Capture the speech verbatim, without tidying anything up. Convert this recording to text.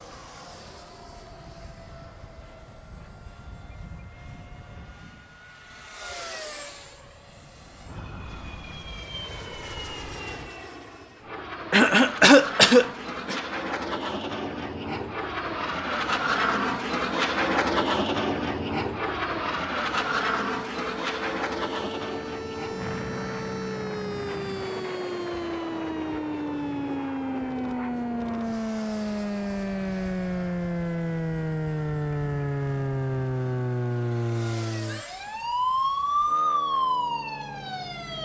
(no speech)